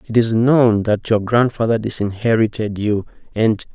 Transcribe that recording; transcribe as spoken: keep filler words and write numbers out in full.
It is known that your grandfather disinherited you, and